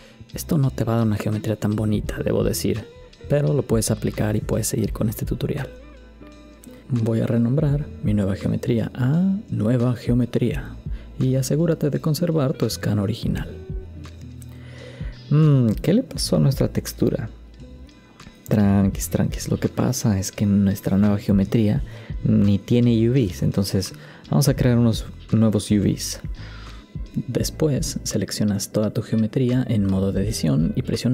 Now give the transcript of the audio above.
Esto no te va a dar una geometría tan bonita, debo decir, pero lo puedes aplicar y puedes seguir con este tutorial. Voy a renombrar mi nueva geometría a Nueva Geometría y asegúrate de conservar tu scan original. ¿Qué le pasó a nuestra textura? Tranquis. Lo que pasa es que nuestra nueva geometría ni tiene UVs, entonces vamos a crear unos nuevos UVs. Después seleccionas toda tu geometría en modo de edición y presionas